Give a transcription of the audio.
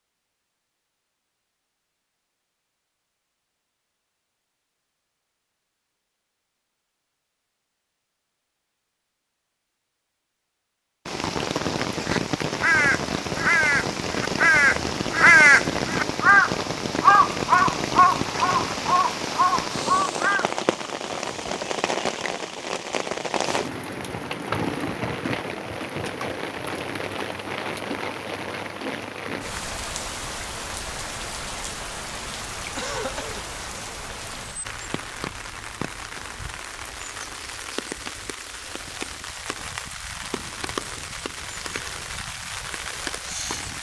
(no speech)